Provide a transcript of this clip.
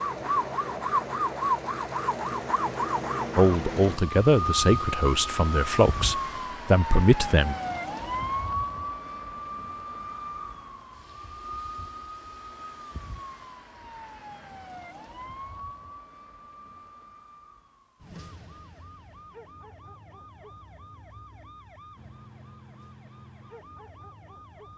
Hold altogether the sacred host from their flocks, then permit them.